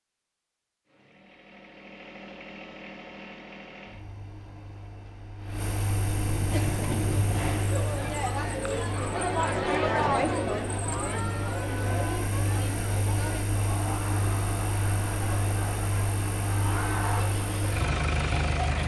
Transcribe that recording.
(no speech)